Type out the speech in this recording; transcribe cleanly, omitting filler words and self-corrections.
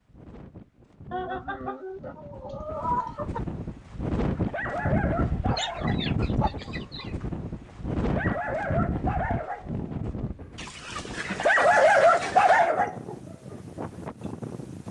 (no speech)